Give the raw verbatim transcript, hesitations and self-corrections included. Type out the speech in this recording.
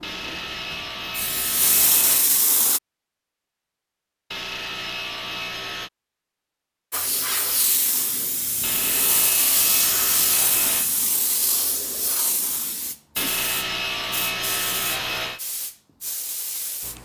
(no speech)